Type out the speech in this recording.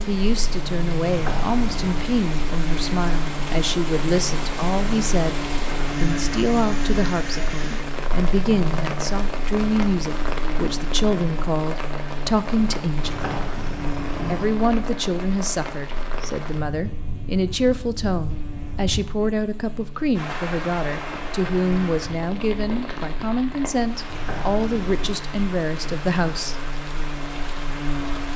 He used to turn away, almost in pain, from her smile, as she would listen to all he said, then steal off to the harpsichord, and begin that soft dreamy music which the children called "talking to angels." "Every one of the children has suffered," said the mother, in a cheerful tone, as she poured out a cup of cream for her daughter, to whom was now given, by common consent, all the richest and rarest of the house.